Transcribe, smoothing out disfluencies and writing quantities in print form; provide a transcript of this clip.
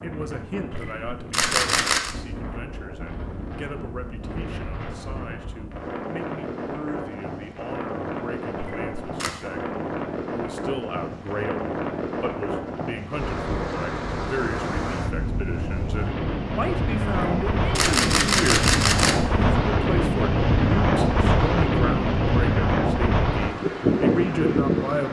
It was a hint that I ought to be starting to seek adventures and get up a reputation on the side to make me worthy of the honor of breaking the lance with Sir Sagramor, who was still out grailing, but was being hunted for by various relief expeditions and might be found in here. A place for stony ground to break up a stable gate, a region not viable